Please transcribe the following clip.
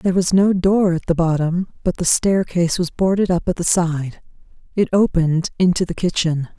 There was no door at the bottom, but the staircase was boarded up at the side. It opened into the kitchen.